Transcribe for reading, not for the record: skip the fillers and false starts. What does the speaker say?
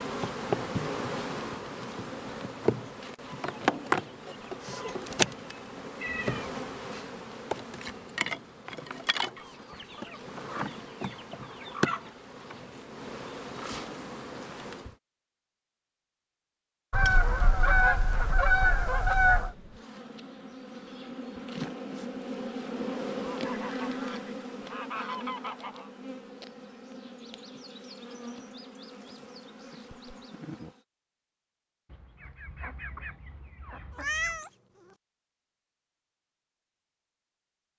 (no speech)